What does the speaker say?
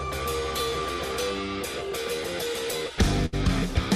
(no speech)